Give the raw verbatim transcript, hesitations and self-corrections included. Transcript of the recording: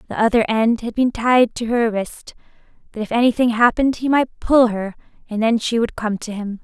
The other end had been tied to her wrist, that if anything happened he might pull her, and then she would come to him.